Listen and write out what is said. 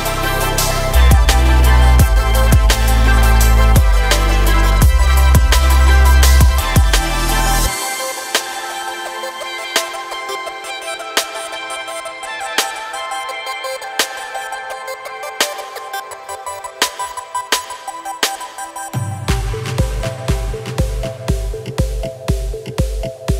(no speech)